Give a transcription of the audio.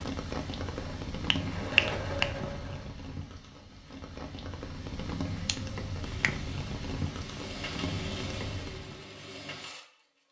(no speech)